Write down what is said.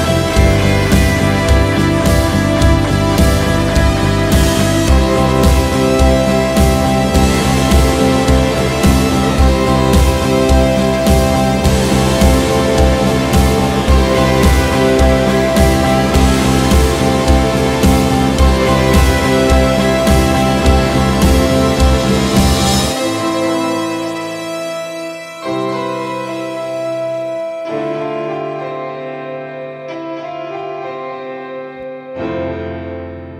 (no speech)